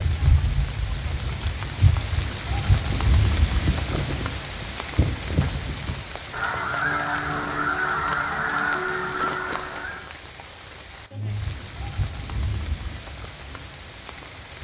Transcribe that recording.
(no speech)